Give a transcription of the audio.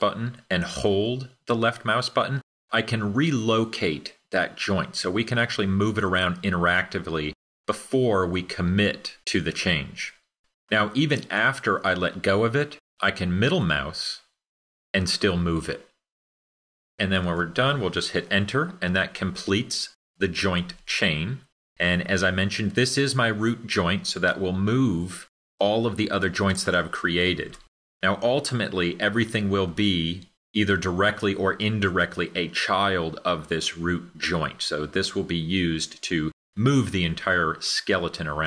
button and hold the left mouse button, I can relocate that joint. So we can actually move it around interactively before we commit to the change. Now, even after I let go of it, I can middle mouse and still move it. And then when we're done, we'll just hit enter, and that completes the joint chain. And as I mentioned, this is my root joint, so that will move all of the other joints that I've created. Now, ultimately, everything will be either directly or indirectly a child of this root joint. So this will be used to move the entire skeleton around.